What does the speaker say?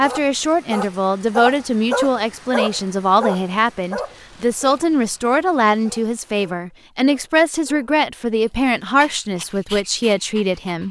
After a short interval devoted to mutual explanations of all that had happened, the Sultan restored Aladdin to his favor and expressed his regret for the apparent harshness with which he had treated him.